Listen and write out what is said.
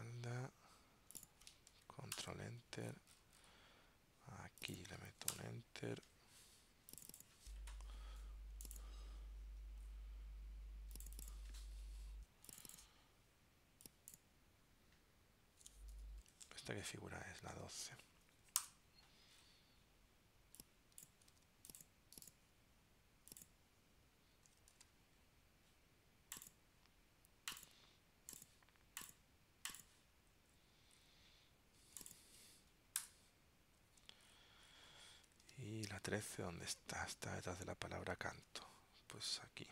control enter, aquí le meto un enter, ¿esta qué figura es? La 12. Y la 13, ¿dónde está? Está detrás de la palabra canto. Pues aquí.